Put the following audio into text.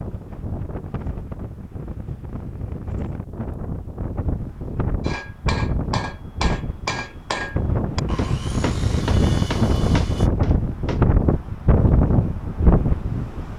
(no speech)